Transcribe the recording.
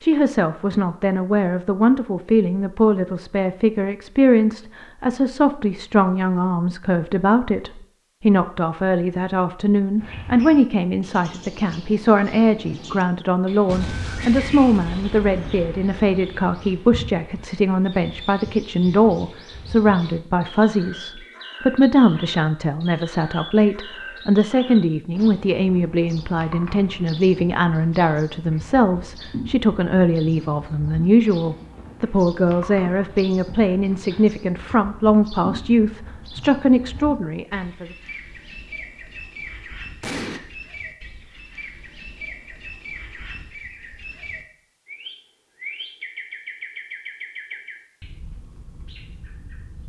She herself was not then aware of the wonderful feeling the poor little spare figure experienced as her softly strong young arms curved about it. He knocked off early that afternoon, and when he came in sight of the camp he saw an air jeep grounded on the lawn, and a small man with a red beard in a faded khaki bush jacket sitting on the bench by the kitchen door, surrounded by fuzzies. But Madame de Chantelle never sat up late, and the second evening, with the amiably implied intention of leaving Anna and Darrow to themselves, she took an earlier leave of them than usual. The poor girl's air of being a plain, insignificant frump long past youth struck an extraordinary and